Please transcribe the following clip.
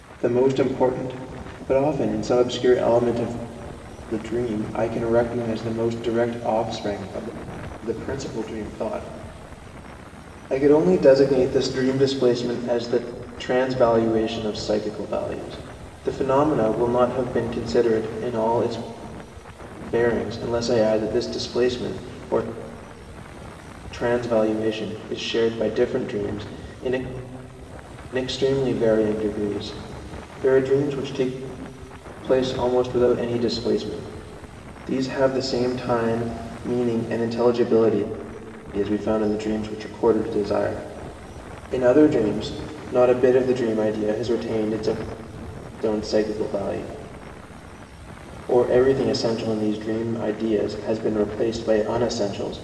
The most important, but often in some obscure element of the dream, I can recognize the most direct offspring of the principal dream thought. I could only designate this dream displacement as the transvaluation of psychical values. The phenomena will not have been considered in all its bearings unless I add that this displacement, or transvaluation, is shared by different dreams in extremely varying degrees. There are dreams which take place almost without any displacement. These have the same time, meaning, and intelligibility as we found in the dreams which recorded desire. In other dreams, not a bit of the dream idea has retained its own psychical value, or everything essential in these dream ideas has been replaced by unessentials